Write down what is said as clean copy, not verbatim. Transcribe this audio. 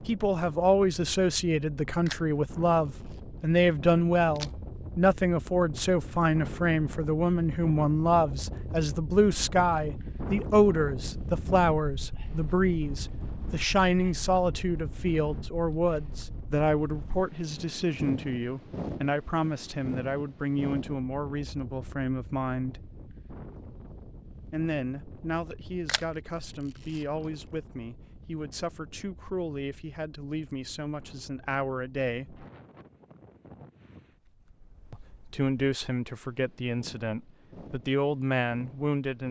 People have always associated the country with love, and they have done well. Nothing affords so fine a frame for the woman whom one loves as the blue sky, the odors, the flowers, the breeze, the shining solitude of fields or woods. That I would report his decision to you, and I promised him that I would bring you into a more reasonable frame of mind. And then, now that he has got accustomed to be always with me, he would suffer too cruelly if he had to leave me so much as an hour a day, to induce him to forget the incident. But the old man, wounded and